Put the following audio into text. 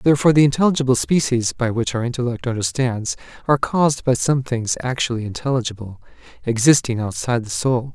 Therefore, the intelligible species by which our intellect understands are caused by some things actually intelligible, existing outside the soul.